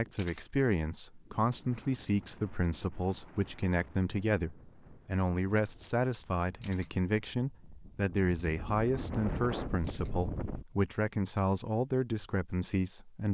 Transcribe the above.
of experience constantly seeks the principles which connect them together, and only rests satisfied in the conviction that there is a highest and first principle which reconciles all their discrepancies and